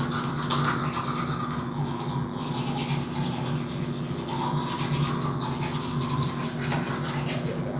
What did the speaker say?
(no speech)